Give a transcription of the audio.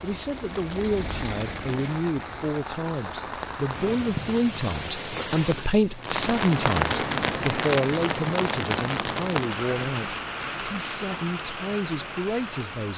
It is said that the wheel tyres are renewed 4 times, the boiler 3 times, and the paint 7 times before a locomotive is entirely worn out. It is 7 times as great as those